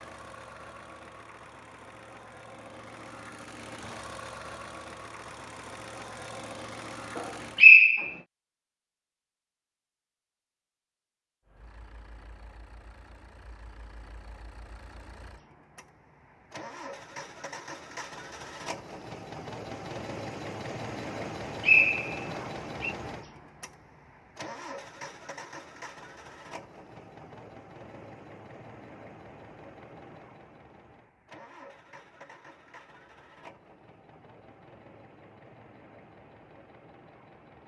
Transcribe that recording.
(no speech)